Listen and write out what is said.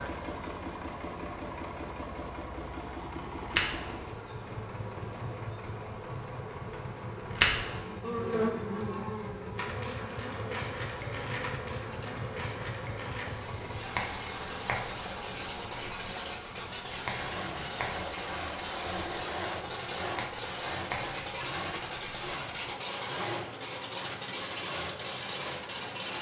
(no speech)